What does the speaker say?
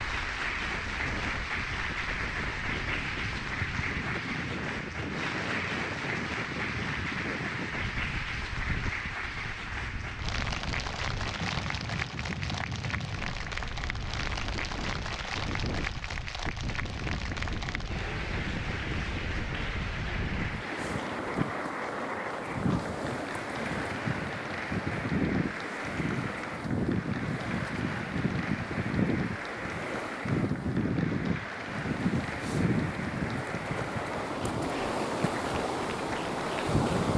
(no speech)